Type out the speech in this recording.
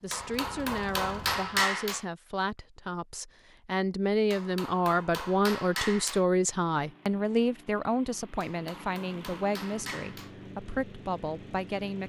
The streets are narrow, the houses have flat tops, and many of them are but 1 or 2 stories high. And relieved their own disappointment at finding the WEG mystery, a pricked bubble, by getting